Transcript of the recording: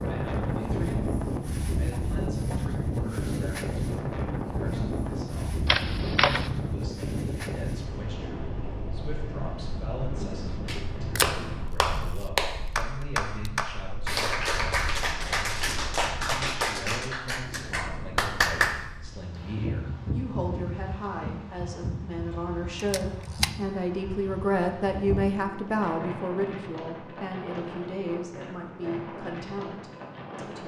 And I deeply regret that you may have to bow before ridicule, and in a few days it might be contempt.